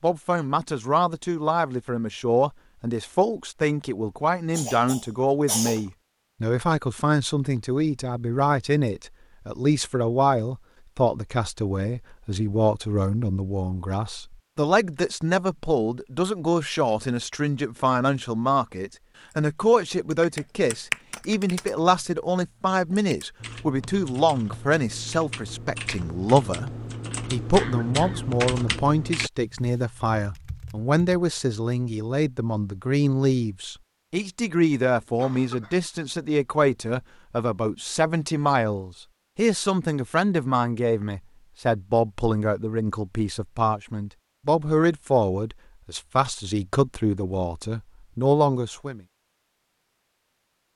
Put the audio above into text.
Bob found matters rather too lively for him ashore, and his folks think it will quieten him down to go with me. Now if I could find something to eat, I'd be right in it, at least for a while, thought the castaway as he walked around on the warm grass. The leg that's never pulled doesn't go short in a stringent financial market, and a courtship without a kiss, even if it lasted only 5 minutes, would be too long for any self-respecting lover. He put them once more on the pointed sticks near the fire, and when they were sizzling he laid them on the green leaves. Each degree therefore means a distance at the equator of about 70 miles. "Here's something a friend of mine gave me," said Bob, pulling out the wrinkled piece of parchment. Bob hurried forward as fast as he could through the water, no longer swimming.